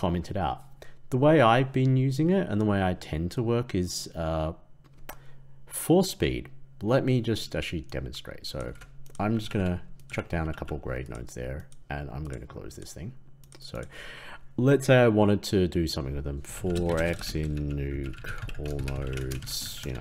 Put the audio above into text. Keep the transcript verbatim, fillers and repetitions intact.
comment it out. The way I've been using it and the way I tend to work is uh, for speed. Let me just actually demonstrate. So I'm just going to chuck down a couple of grade nodes there, and I'm going to close this thing. So let's say I wanted to do something with them. four x in new call nodes, you know,